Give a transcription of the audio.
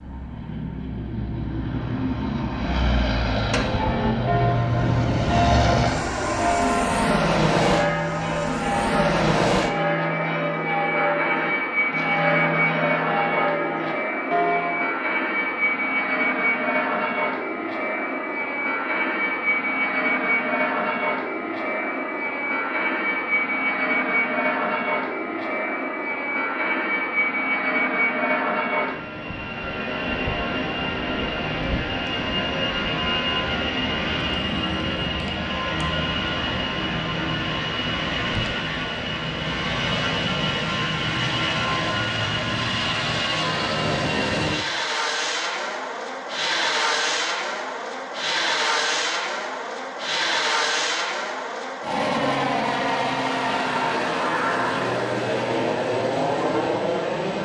(no speech)